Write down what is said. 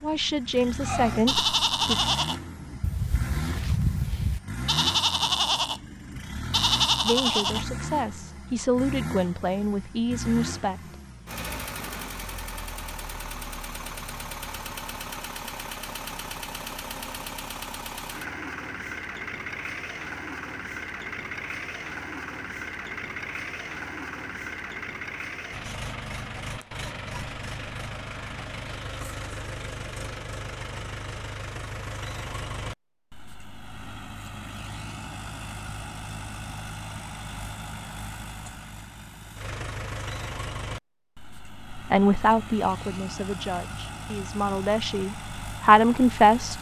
Why should James II... danger their success? He saluted Gwynplaine with ease and respect. And without the awkwardness of a judge, Monaldeschi had him confessed